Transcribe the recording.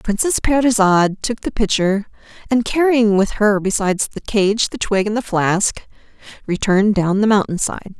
Princess Parizade took the pitcher, and carrying with her besides the cage, the twig, and the flask, returned down the mountainside.